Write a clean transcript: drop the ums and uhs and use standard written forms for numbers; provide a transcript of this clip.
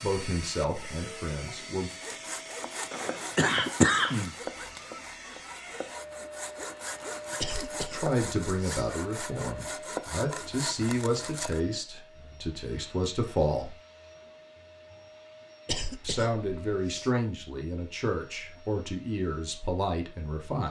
both himself and friends were tried to bring about a reform. But to see was to taste was to fall. Sounded very strangely in a church, or to ears polite and refined.